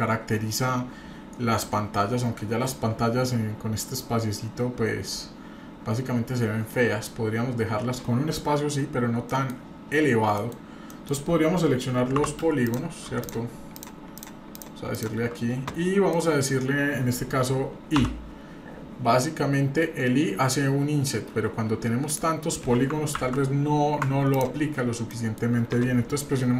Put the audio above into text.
caracteriza las pantallas, aunque ya las pantallas con este espaciocito pues básicamente se ven feas. Podríamos dejarlas con un espacio sí, pero no tan elevado. Entonces podríamos seleccionar los polígonos, ¿cierto? Vamos a decirle aquí y vamos a decirle en este caso I. Básicamente el I hace un inset, pero cuando tenemos tantos polígonos tal vez no lo aplica lo suficientemente bien. Entonces presionemos